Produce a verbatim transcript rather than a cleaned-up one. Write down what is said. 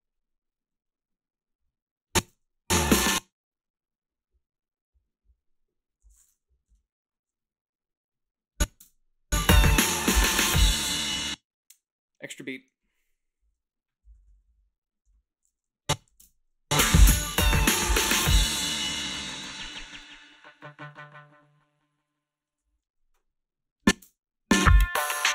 Extra beat.